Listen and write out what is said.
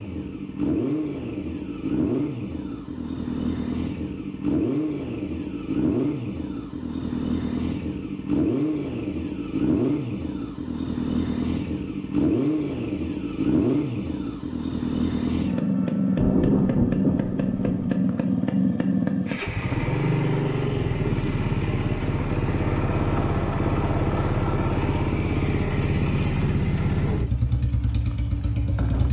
(no speech)